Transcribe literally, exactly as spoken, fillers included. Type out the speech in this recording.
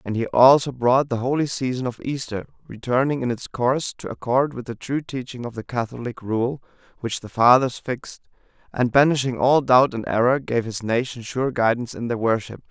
And he also brought the holy season of Easter, returning in its course to accord with the true teaching of the Catholic rule, which the Fathers fixed, and banishing all doubt and error, gave his nation sure guidance in their worship,